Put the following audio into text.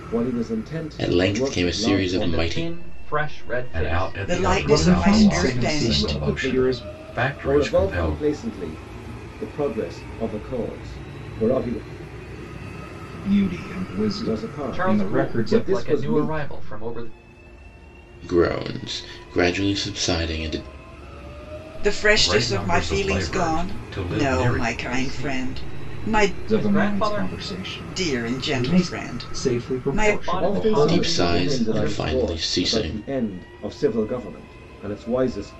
At length came a series of mighty. Fresh red and out at the lightness of my spirit vanished. Factories compelled complacently the progress of the cause, whereof he beauty and wisdom was a part in the records of this like a new arrival from over the groans, gradually subsiding into the freshness of my feelings gone. No, my kind friend, my dear and gentle friend, my deep sighs and finally ceasing. End of civil government and its wisest